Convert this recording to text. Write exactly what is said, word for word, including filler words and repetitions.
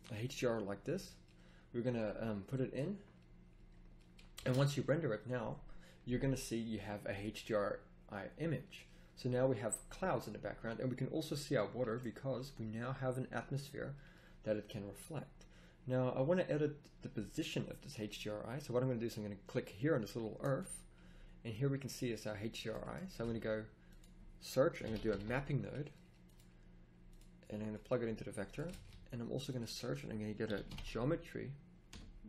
a H D R like this. We're gonna um, put it in, and once you render it now, you're gonna see you have a H D R I image. So now we have clouds in the background, and we can also see our water because we now have an atmosphere that it can reflect. Now I want to edit the position of this H D R I, so what I'm going to do is I'm going to click here on this little earth, and here we can see it's our H D R I. So I'm going to go search, I'm going to do a mapping node, and I'm going to plug it into the vector, and I'm also going to search and I'm going to get a geometry